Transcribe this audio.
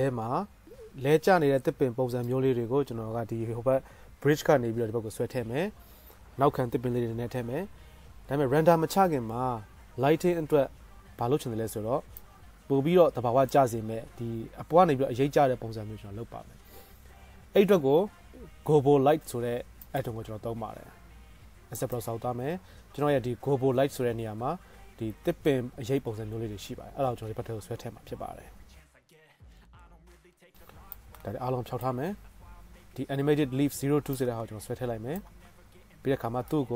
မှာလဲကျနေတဲ့တစ်ပင်ပုံစံမျိုးလေးတွေကိုကျွန်တော်ကဒီဟိုဘက် bridge ကနေပြီးတော့ဒီဘက်ကိုဆွဲထည့်မယ်နောက်ခံတစ်ပင်လေးတွေနဲ့ထည့်မယ်ဒါပေမဲ့ render မချခင်မှာ lighting အတွက်ဘာလုပ်ချင်တယ်လဲဆိုတော့ပို့ပြီးတော့တဘာဝကျစေမဲ့ဒီအပေါ်ကနေပြီးတော့အရေးကျတဲ့ပုံစံမျိုးကျွန်တော်လုပ်ပါမယ်အဲ့အတွက်ကို Gobo light ဆိုတဲ့ item ကိုကျွန်တော်သုံးပါတယ် asset browser သွားမယ်ကျွန်တော်ရဲ့ဒီ Gobo light ဆိုတဲ့နေရာမှာဒီတစ်ပင်အရေးပုံစံမျိုးလေးတွေရှိပါတယ်အဲ့ဒါကိုကျွန်တော်ဒီဘက်ထဲကိုဆွဲထည့်မှာဖြစ်ပါတယ်ဒါအားလုံးဖြောက်ထားမယ်ဒီ animated leaf 02ဆိုတဲ့ဟာကိုကျွန်တော်ဆွဲထည့်လိုက်မယ်ပြီးတဲ့အခါမှာသူ့ကို